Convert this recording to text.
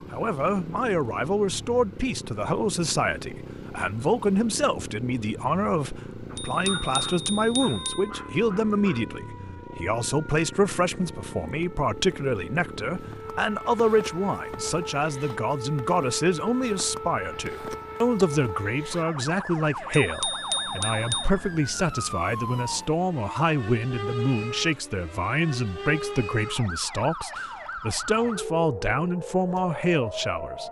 However, my arrival restored peace to the whole society, and Vulcan himself did me the honor of applying plasters to my wounds, which healed them immediately. He also placed refreshments before me, particularly nectar, and other rich wines, such as the gods and goddesses only aspire to. The tones of their grapes are exactly like hail, and I am perfectly satisfied that when a storm or high wind in the moon shakes their vines and breaks the grapes from the stalks, the stones fall down and form our hail showers.